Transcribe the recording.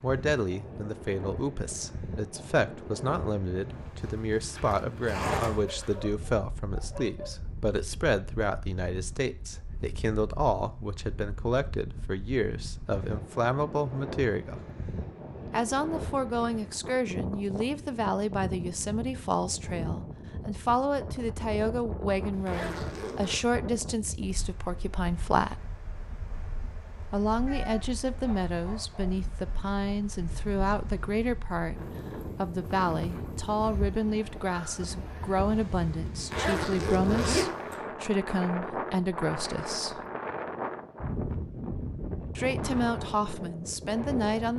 more deadly than the fatal Upus. Its effect was not limited to the mere spot of ground on which the dew fell from its leaves, but it spread throughout the United States. It kindled all which had been collected for years of inflammable material. As on the foregoing excursion, you leave the valley by the Yosemite Falls Trail and follow it to the Tioga Wagon Road, a short distance east of Porcupine Flat. Along the edges of the meadows, beneath the pines, and throughout the greater part of the valley, tall ribbon-leaved grasses grow in abundance, chiefly bromus, triticum, and agrostis. Straight to Mount Hoffman, spend the night on